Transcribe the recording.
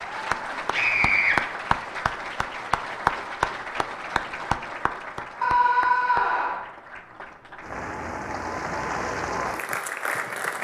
(no speech)